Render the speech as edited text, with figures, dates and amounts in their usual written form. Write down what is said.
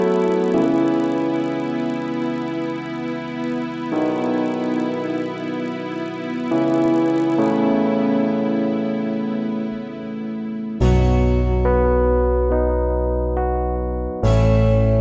(no speech)